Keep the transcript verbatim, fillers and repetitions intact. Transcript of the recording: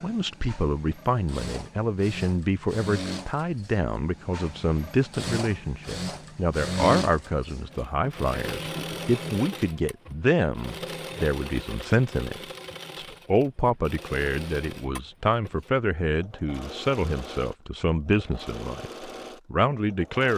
Why must people of refinement and elevation be forever tied down because of some distant relationship? Now, there are our cousins, the high flyers. If we could get them, there would be some sense in it. Old Papa declared that it was time for Featherhead to settle himself to some business in life, roundly declaring